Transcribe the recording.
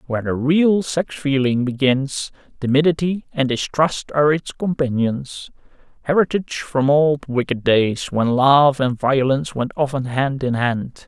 Where the real sex feeling begins, timidity and distrust are its companions. Heritage from old wicked days, when love and violence went often hand in hand.